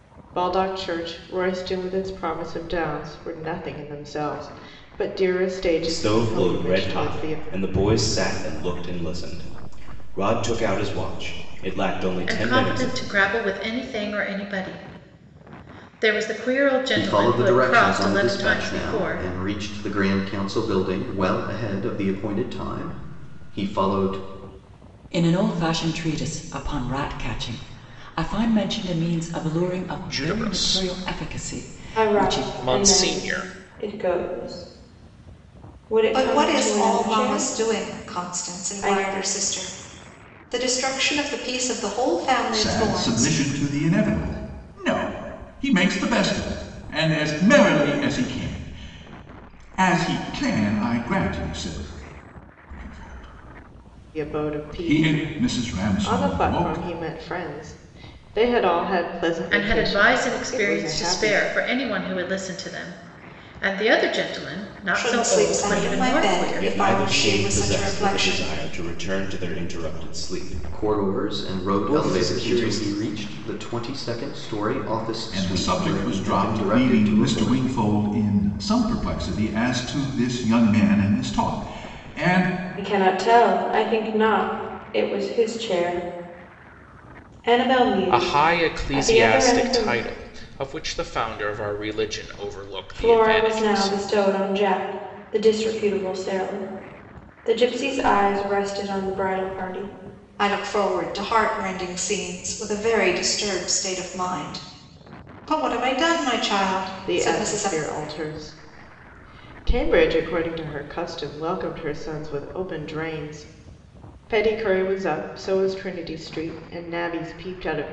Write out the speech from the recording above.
Baldock Church, Royston with its promise of downs, were nothing in themselves, but dear estates. The stove glowed red-hot, and the boys sat and looked and listened. Rod took out his watch. It lacked only 10 minutes. Incompetent to grapple with anything or anybody. There was the queer old gentleman who had crossed 11 times before, and reached the Grand Council building well ahead of the appointed time. He followed. In an old-fashioned treatise upon rat-catching, I find mentioned a means of alluring of very material efficacy. I write, Monsignor. It goes. But what is all Mama's doing, Constance inquired her sister. The destruction of the peace of the whole family of Thorns. Submission to the inevitable. No, he makes the best of it, and as merrily as he can. As he can, I grant you, sir. The abode of peace. He and Mrs. Ramsden. On the platform he met friends. They had all had pleasant and had advice and experience to spare for anyone who would listen to them. And the other gentleman, not so old, but even more queer. If neither she possessed the desire to return to their interrupted sleep. Corridors and road elevators until he reached the 22nd story office suite. And the subject was dropped, leaving Mr. Wingfold in some perplexity as to this young man and his talk. And I cannot tell. I think not. It was his chair. Annabel mused. A high ecclesiastic title, of which the founder of our religion overlooked the advantages. Flora was now bestowed on Jack, the disreputable sailor. The gypsy's eyes rested on the bridal party. I look forward to heart-rending scenes with a very disturbed state of mind. But what have I done, my child? The atmosphere alters. Cambridge, according to her custom, welcomed her sons with open drains. Petty Curry was up, so was Trinity Street, and navvies peeped out of